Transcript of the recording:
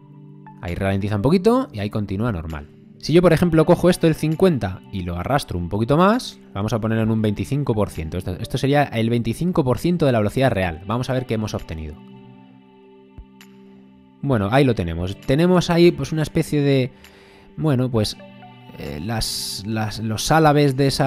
Ahí ralentiza un poquito y ahí continúa normal. Si yo, por ejemplo, cojo esto del 50 y lo arrastro un poquito más, vamos a ponerlo en un 25%. Esto sería el 25% de la velocidad real. Vamos a ver qué hemos obtenido. Bueno, ahí lo tenemos. Tenemos ahí pues una especie de... Bueno, pues los álabes de esa